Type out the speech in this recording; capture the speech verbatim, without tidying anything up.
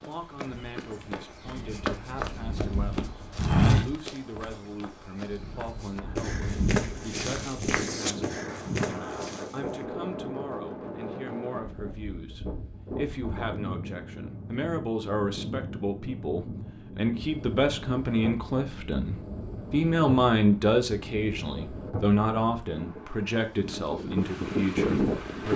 clock on the mantelpiece pointed to half past eleven, and Lucy the Resolute permitted Falkland helpless to shut out the catastrophe. "I'm to come to-morrow, and hear more of her views, if you have no objection. The Marrables are a respectable people, and keep the best company in Clifton. Female mind does occasionally, though not often, project itself into the future. Her